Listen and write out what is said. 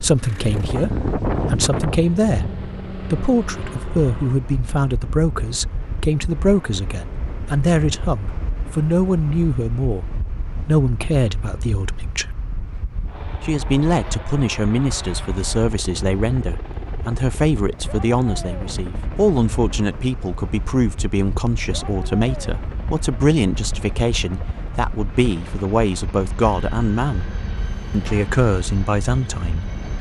Something came here, and something came there. The portrait of her who had been found at the broker's came to the broker's again, and there it hung, for no one knew her more. No one cared about the old picture. She has been led to punish her ministers for the services they render, and her favourites for the honours they receive. All unfortunate people could be proved to be unconscious automata. What a brilliant justification that would be for the ways of both God and man. It occurs in Byzantine,